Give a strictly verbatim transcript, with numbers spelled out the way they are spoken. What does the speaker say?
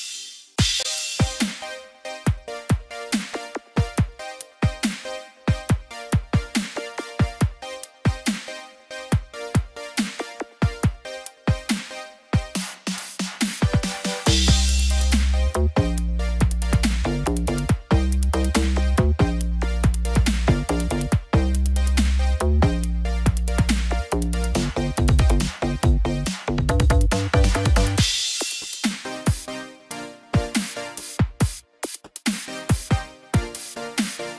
(no speech)